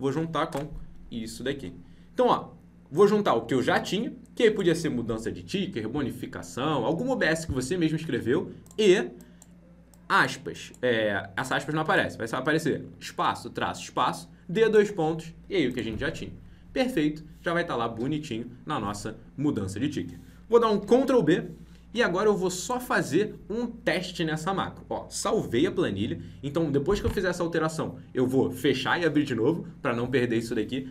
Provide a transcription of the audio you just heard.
vou juntar com isso daqui. Então, ó, vou juntar o que eu já tinha, que aí podia ser mudança de ticker, bonificação, alguma OBS que você mesmo escreveu, e aspas. Essa aspas não aparece, vai só aparecer espaço, traço, espaço, D 2 pontos, e aí o que a gente já tinha. Perfeito, já vai estar lá bonitinho na nossa mudança de ticker. Vou dar um Ctrl B e agora eu vou só fazer um teste nessa macro. Ó, salvei a planilha, então depois que eu fizer essa alteração, eu vou fechar e abrir de novo para não perder isso daqui.